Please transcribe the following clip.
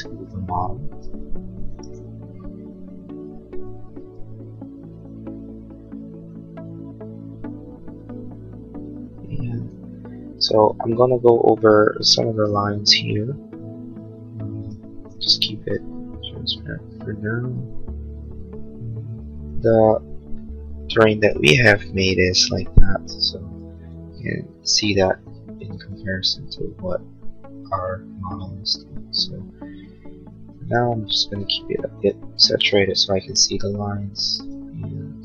move them on. So I'm gonna go over some of the lines here. Just keep it transparent for now. The terrain that we have made is like that, so you can see that in comparison to what our model is doing. So for now I'm just gonna keep it a bit saturated so I can see the lines.